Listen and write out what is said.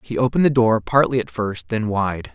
He opened the door partly at first, then wide.